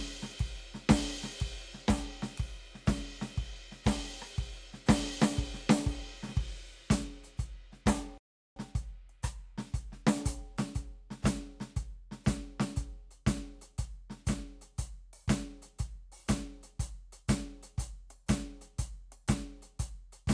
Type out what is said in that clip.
(no speech)